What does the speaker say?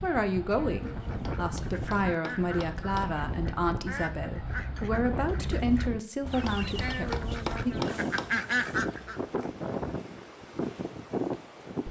"Where are you going?" asked the friar of Maria Clara and Aunt Isabel, who were about to enter a silver-mounted carriage quickly.